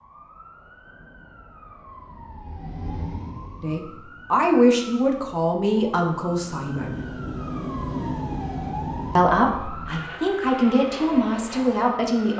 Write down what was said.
네. I wish you would call me Uncle Simon. Well, I think I can get to a master without letting the